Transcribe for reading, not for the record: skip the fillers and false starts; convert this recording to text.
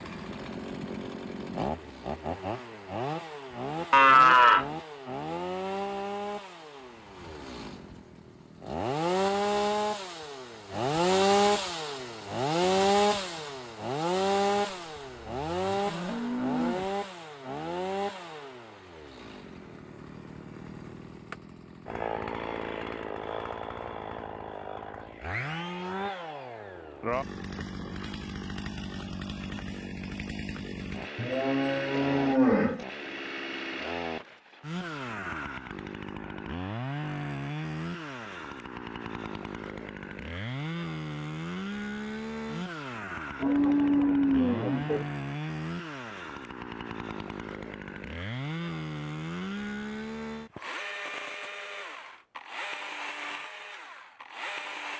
(no speech)